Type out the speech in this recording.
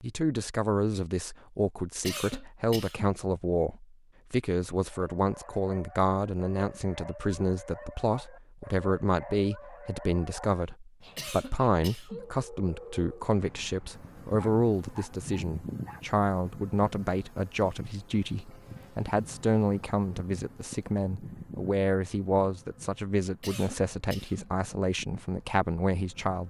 The two discoverers of this awkward secret held a council of war. Vickers was for at once calling the guard and announcing to the prisoners that the plot, whatever it might be, had been discovered. But Pine, accustomed to convict ships, overruled this decision. Child would not abate a jot of his duty, and had sternly come to visit the sick men, aware as he was that such a visit would necessitate his isolation from the cabin where his child